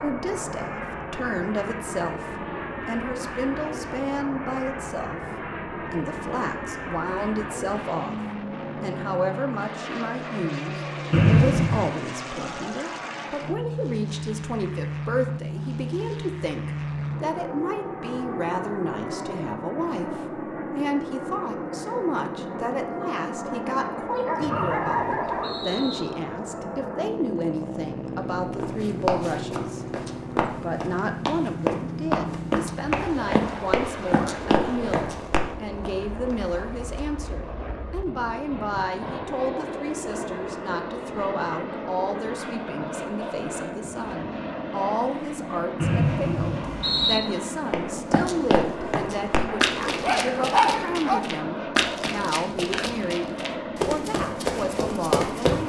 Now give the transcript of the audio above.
Her distaff turned of itself, and her spindle span by itself, and the flax wound itself off, and however much she might use, there was always plenty left. But when he reached his 25th birthday, he began to think that it might be rather nice to have a wife, and he thought so much that at last he got quite eager about it. Then she asked if they knew anything about the 3 bulrushes, but not one of them did. He spent the night once more at the mill, and gave the miller his answer. And by he told the 3 sisters not to throw out all their sweepings in the face of the sun. All his arts had failed, that his son still lived, and that he would have to give up the crown to him now he was married, for that was the law of the land.